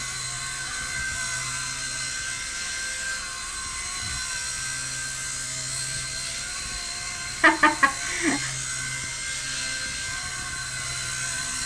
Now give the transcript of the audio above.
(no speech)